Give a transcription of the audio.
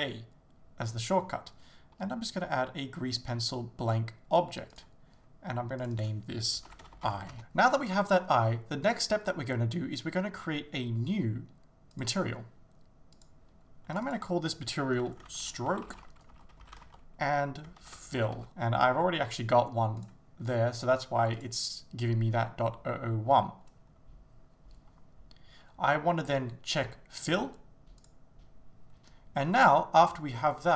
A as the shortcut. And I'm just going to add a grease pencil blank object. And I'm going to name this eye. Now that we have that eye, the next step that we're going to do is we're going to create a new material. And I'm going to call this material stroke and fill. And I've already actually got one there, so that's why it's giving me that .001. I want to then check fill. And now, after we have that,